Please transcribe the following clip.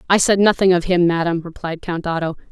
"I said nothing of him, madam," replied Count Otto.